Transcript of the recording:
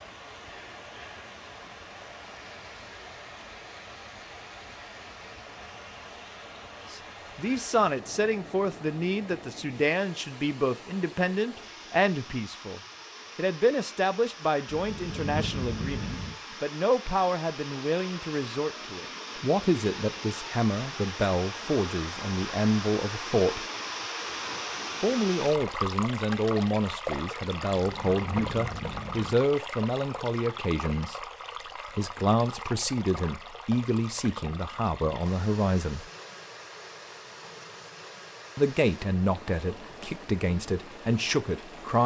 These sonnets setting forth the need that the Sudan should be both independent and peaceful. It had been established by joint international agreement, but no power had been willing to resort to it. What is it that this hammer, the bell, forges on the anvil of thought? Formerly all prisons and all monasteries had a bell called Yuta, reserved for melancholy occasions. His glance preceded him, eagerly seeking the harbor on the horizon. The gate and knocked at it, kicked against it, and shook it, crying